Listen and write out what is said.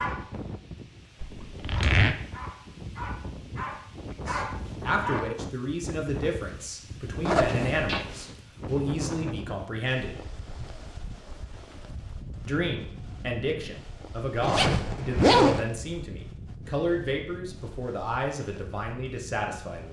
After which, the reason of the difference between men and animals will easily be comprehended. Dream and diction of a god did the world then seem to me, colored vapors before the eyes of a divinely dissatisfied one.